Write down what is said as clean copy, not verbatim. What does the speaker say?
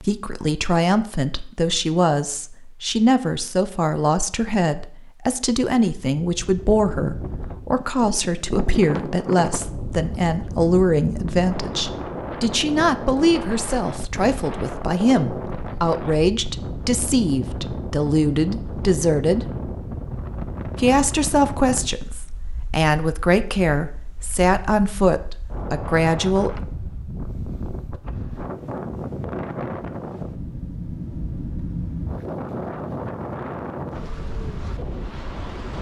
Secretly triumphant though she was, she never so far lost her head as to do anything which would bore her, or cause her to appear at less than an alluring advantage. Did she not believe herself trifled with by him, outraged, deceived, deluded, deserted? She asked herself questions, and with great care set on foot a gradual